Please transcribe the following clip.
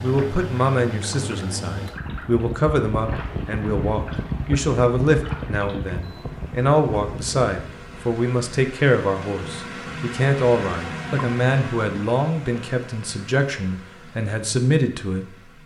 We will put Mama and your sisters inside. We will cover them up, and we'll walk. You shall have a lift now and then, and I'll walk beside, for we must take care of our horse. We can't all ride." Like a man who had long been kept in subjection and had submitted to it,